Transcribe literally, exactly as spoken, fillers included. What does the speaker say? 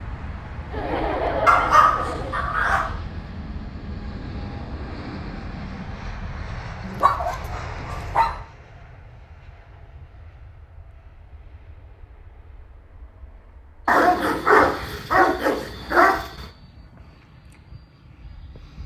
(no speech)